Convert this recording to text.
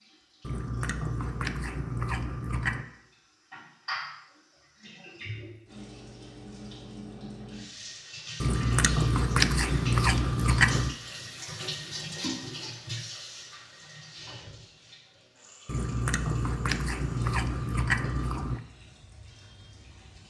(no speech)